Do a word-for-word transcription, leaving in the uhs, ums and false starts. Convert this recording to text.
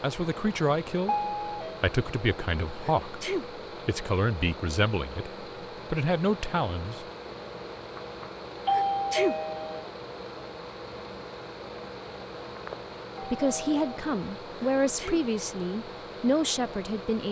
As for the creature I killed, I took it to be a kind of hawk, its color and beak resembling it, but it had no talons. Because he had come, whereas previously no shepherd had been